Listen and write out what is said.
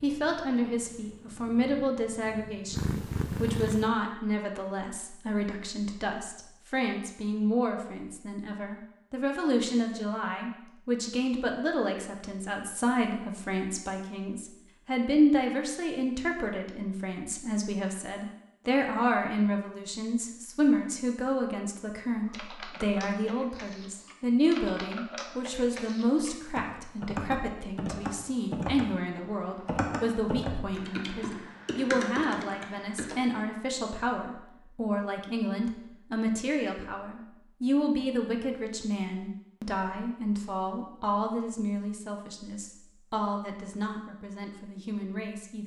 He felt under his feet a formidable disaggregation, which was not, nevertheless, a reduction to dust, France being more France than ever. The Revolution of July, which gained but little acceptance outside of France by kings, had been diversely interpreted in France, as we have said. There are, in revolutions, swimmers who go against the current. They are the old parties. The new building, which was the most cracked and decrepit thing to be seen anywhere in the world, was the weak point in the prison. You will have, like Venice, an artificial power, or, like England, a material power. You will be the wicked rich man, die and fall all that is merely selfishness, all that does not represent for the human race either